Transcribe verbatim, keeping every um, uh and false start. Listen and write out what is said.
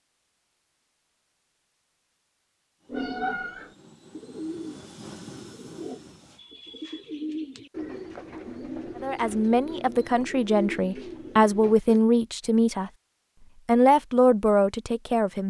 As many of the country gentry as were within reach to meet us, and left Lord Borough to take care of him.